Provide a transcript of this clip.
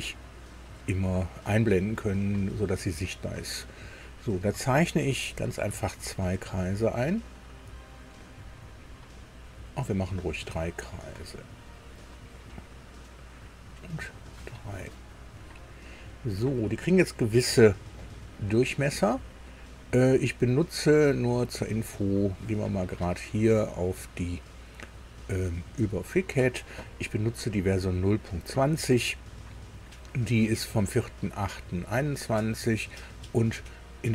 immer einblenden können, sodass sie sichtbar ist. So, da zeichne ich ganz einfach 2 Kreise ein. Auch wir machen ruhig 3 Kreise. Und 3. So, die kriegen jetzt gewisse Durchmesser. Ich benutze nur zur Info, gehen wir mal gerade hier auf die über FreeCAD. Ich benutze die Version 0.20. Die ist vom 4.8.21 und